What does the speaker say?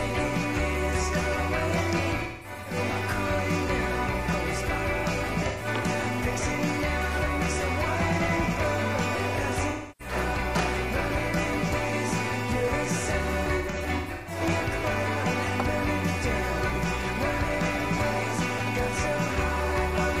(no speech)